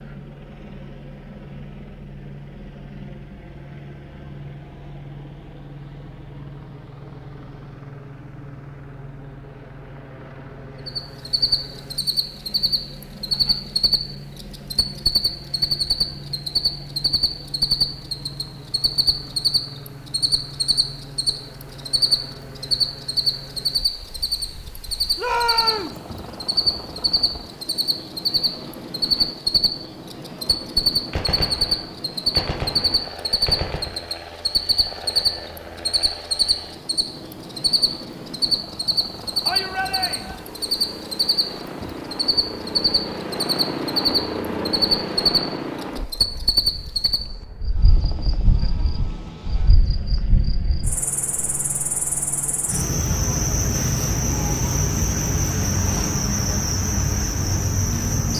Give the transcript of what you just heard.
(no speech)